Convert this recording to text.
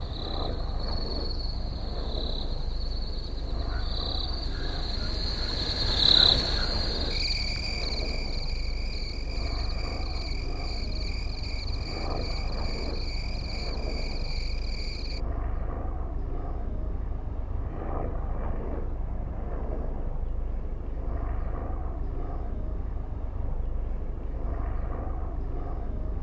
(no speech)